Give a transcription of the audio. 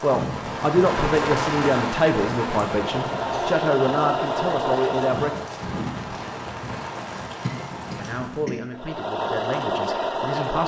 Well, I do not prevent your sitting down the table, replied Beauchamp. Chateau Renaud can tell us while we eat our breakfast. We are now wholly unacquainted with the dead languages. It is impossible